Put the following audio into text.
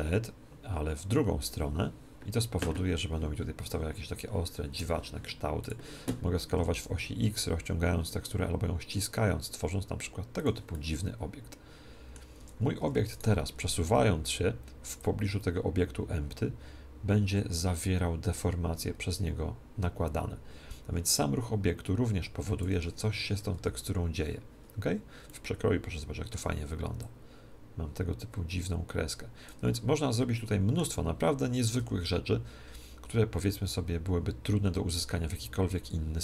ale w drugą stronę i to spowoduje, że będą mi tutaj powstawały jakieś takie ostre, dziwaczne kształty. Mogę skalować w osi X, rozciągając teksturę albo ją ściskając, tworząc na przykład tego typu dziwny obiekt. Mój obiekt teraz, przesuwając się w pobliżu tego obiektu empty, będzie zawierał deformacje przez niego nakładane. A więc sam ruch obiektu również powoduje, że coś się z tą teksturą dzieje. Okay? W przekroju proszę zobaczyć, jak to fajnie wygląda. Mam tego typu dziwną kreskę. No więc można zrobić tutaj mnóstwo naprawdę niezwykłych rzeczy, które powiedzmy sobie byłyby trudne do uzyskania w jakikolwiek inny